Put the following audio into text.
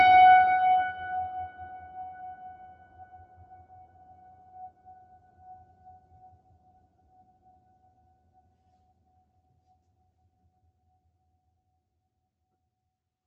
(no speech)